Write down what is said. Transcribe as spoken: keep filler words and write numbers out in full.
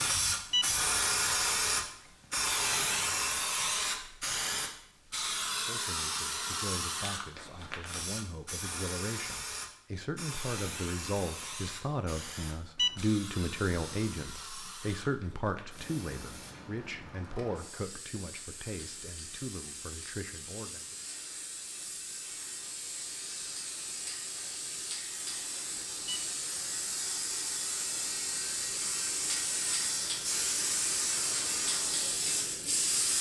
Socionature, pejorative practice, offers the one hope of exhilaration. A certain part of the result is thought of as due to material agents, a certain part to labor. Rich and poor cook too much for taste and too little for nutrition or digestion.